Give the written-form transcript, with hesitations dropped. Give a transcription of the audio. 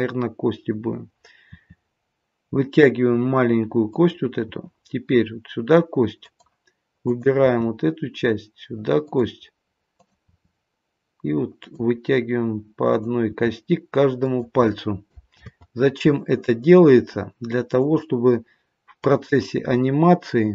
наверное, кости будем. Вытягиваем маленькую кость вот эту. Теперь вот сюда кость. Выбираем вот эту часть. Сюда кость. И вот вытягиваем по одной кости к каждому пальцу. Зачем это делается? Для того, чтобы в процессе анимации